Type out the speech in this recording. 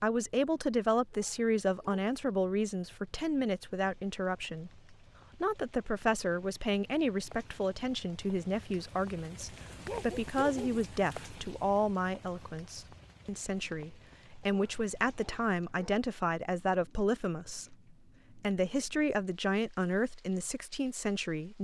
I was able to develop this series of unanswerable reasons for 10 minutes without interruption. Not that the professor was paying any respectful attention to his nephew's arguments, but because he was deaf to all my eloquence. Century, and which was at the time identified as that of Polyphemus, and the history of the giant unearthed in the 16th century